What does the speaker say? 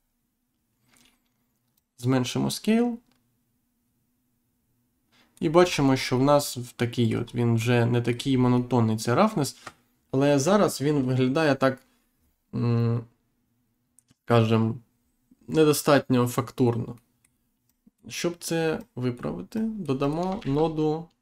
Зменшимо scale. І бачимо, що в нас такий от, він вже не такий монотонний, це roughness, але зараз він виглядає так, скажімо, недостатньо фактурно. Щоб це виправити, додамо ноду